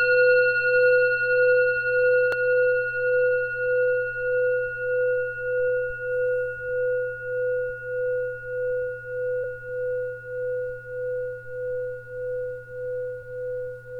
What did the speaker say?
(no speech)